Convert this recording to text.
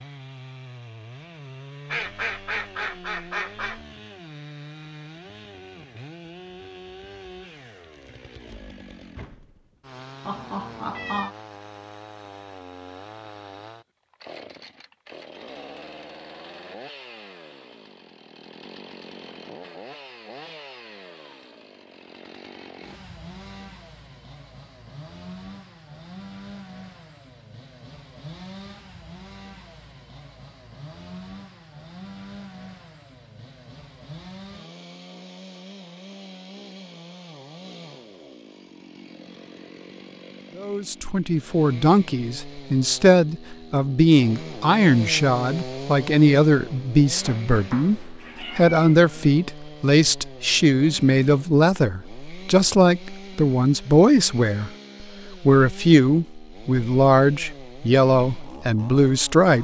Those 24 donkeys, instead of being iron-shod like any other beast of burden, had on their feet laced shoes made of leather, just like the ones boys wear, were a few with large yellow and blue stripes.